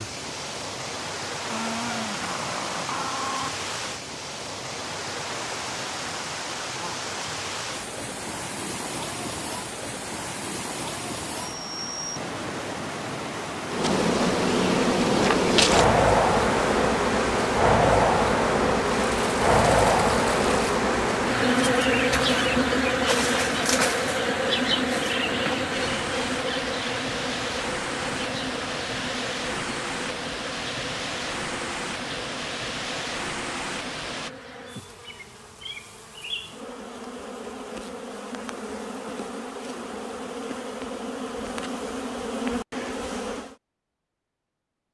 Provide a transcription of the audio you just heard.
(no speech)